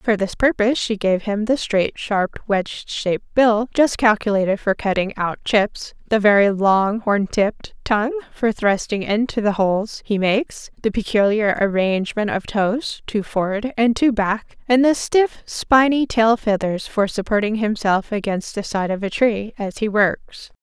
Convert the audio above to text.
For this purpose, she gave him the straight, sharp, wedge-shaped bill, just calculated for cutting out chips, the very long, horn-tipped tongue for thrusting into the holes he makes, the peculiar arrangement of toes, 2 forward and 2 back, and the stiff, spiny tail feathers for supporting himself against the side of a tree as he works.